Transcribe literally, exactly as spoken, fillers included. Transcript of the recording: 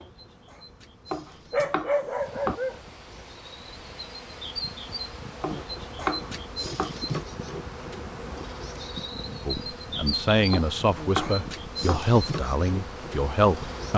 And saying in a soft whisper, "Your health, darling, your health."